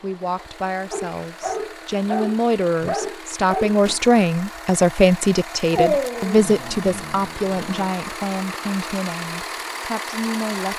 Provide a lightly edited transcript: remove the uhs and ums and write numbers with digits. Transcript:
We walked by ourselves, genuine loiterers, stopping or straying as our fancy dictated. A visit to this opulent giant clam came to an end. Captain Nemo left